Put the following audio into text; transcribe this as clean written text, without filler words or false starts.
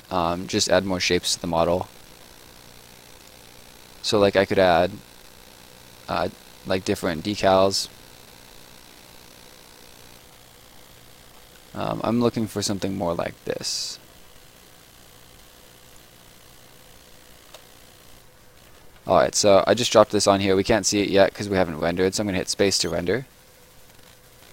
just add more shapes to the model. So like I could add like different decals. I'm looking for something more like this. Alright, so I just dropped this on here. We can't see it yet because we haven't rendered, so I'm going to hit space to render.